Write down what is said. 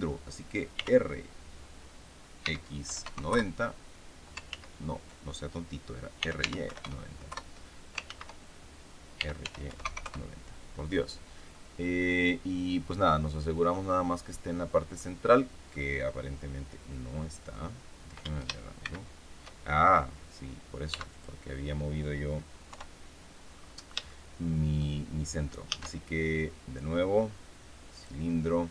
Así que RX90, no sea tontito, era RY90. RY90, por Dios. Y pues nada, nos aseguramos nada más que esté en la parte central, que aparentemente no está. Déjenme ver algo. Ah, sí, por eso, porque había movido yo mi centro. Así que de nuevo, cilindro,